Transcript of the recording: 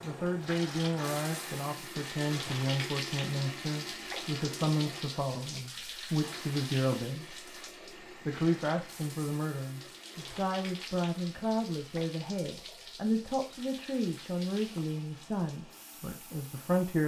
The third day being arrived, an officer came to the unfortunate minister with a summons to follow him, which the vizier obeyed. The caliph asked him for the murderer. The sky was bright and cloudless overhead, and the tops of the trees shone rosily in the sun. But as the frontier